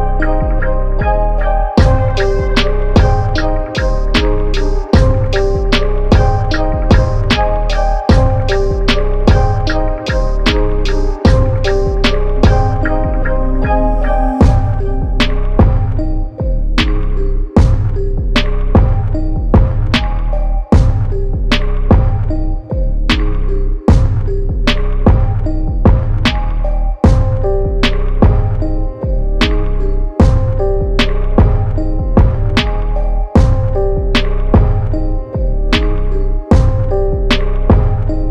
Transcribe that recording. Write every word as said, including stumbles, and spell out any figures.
(no speech)